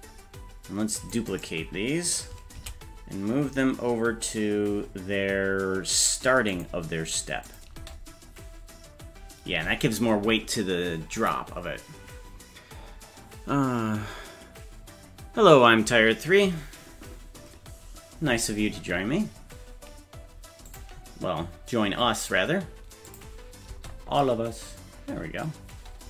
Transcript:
And let's duplicate these and move them over to their starting of their step. Yeah, and that gives more weight to the drop of it. Hello, I'm Tired3. Nice of you to join me. Well, join us, rather. All of us. There we go.